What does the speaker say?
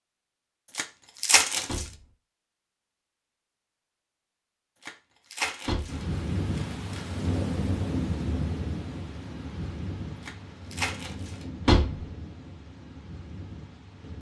(no speech)